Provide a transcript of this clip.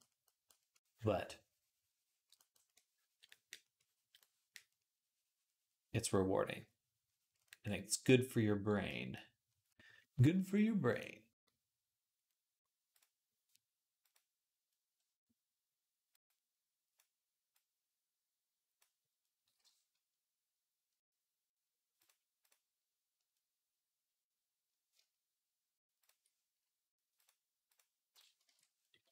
but it's rewarding and it's good for your brain. Good for your brain.